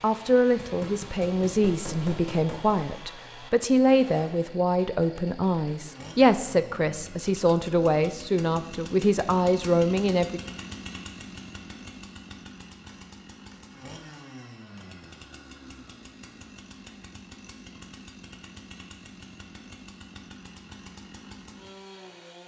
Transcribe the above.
After a little his pain was eased and he became quiet, but he lay there with wide open eyes. "Yes," said Chris, as he sauntered away soon after, with his eyes roaming in every...